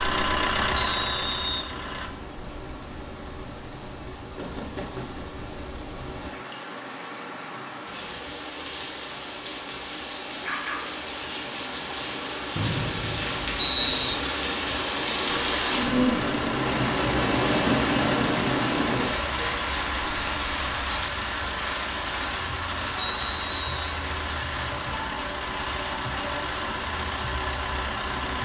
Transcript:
(no speech)